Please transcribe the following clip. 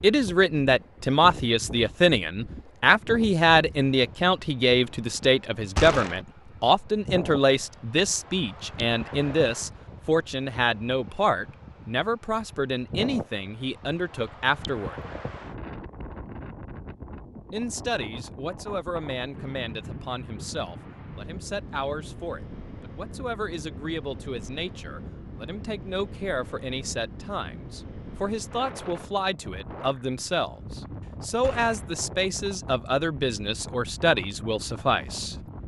It is written that Timotheus the Athenian, after he had in the account he gave to the state of his government, often interlaced this speech, and in this fortune had no part, never prospered in anything he undertook afterward. In studies, whatsoever a man commandeth upon himself, let him set hours for it. But whatsoever is agreeable to his nature, let him take no care for any set times. For his thoughts will fly to it of themselves, so as the spaces of other business or studies will suffice.